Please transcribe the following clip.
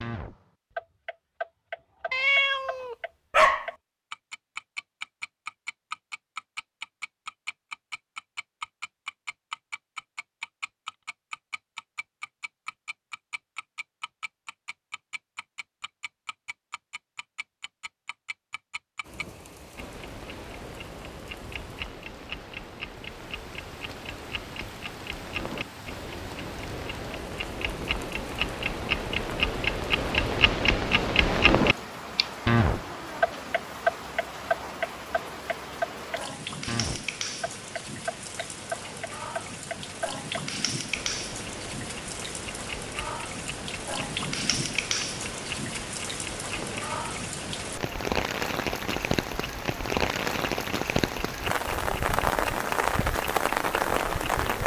(no speech)